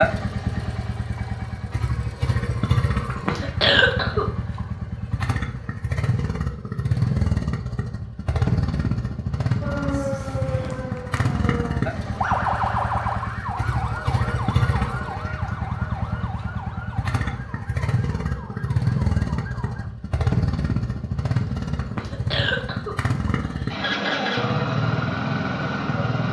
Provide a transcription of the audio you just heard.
(no speech)